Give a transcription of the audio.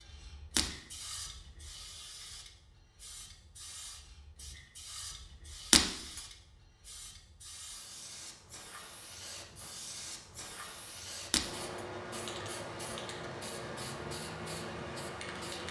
(no speech)